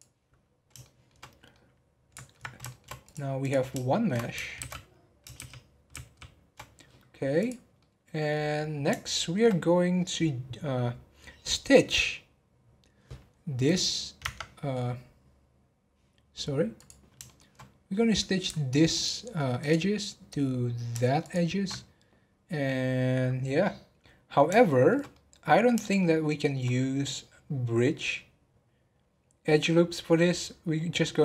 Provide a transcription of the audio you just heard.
Now we have one mesh. Okay, and next we are going to stitch this. We're going to stitch this edges to that edges, and yeah. However, I don't think that we can use bridge edge loops for this. We're just going